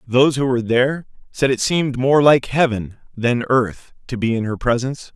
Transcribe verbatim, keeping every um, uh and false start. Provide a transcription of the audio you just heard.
Those who were there said it seemed more like heaven than earth to be in her presence.